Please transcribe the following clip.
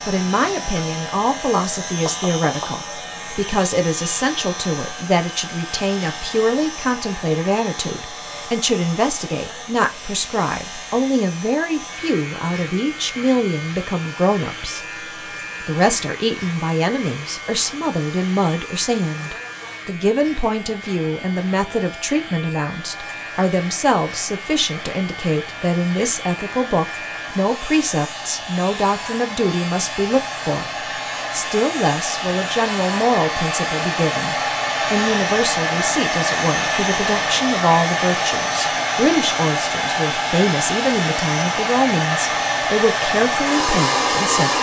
But in my opinion, all philosophy is theoretical, because it is essential to it that it should retain a purely contemplative attitude, and should investigate, not prescribe. Only a very few out of each million become grown-ups. The rest are eaten by enemies, or smothered in mud or sand. The given point of view and the method of treatment announced are themselves sufficient to indicate that in this ethical book no precepts, no doctrine of duty must be looked for. Still less will a general moral principle be given, an universal receipt, as it were, for the production of all the virtues. British oysters were famous even in the time of the Romans. They were carefully packed and sent